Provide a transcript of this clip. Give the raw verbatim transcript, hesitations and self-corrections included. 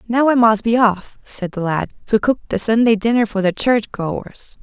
"Now I must be off," said the lad, "to cook the Sunday dinner for the church-goers."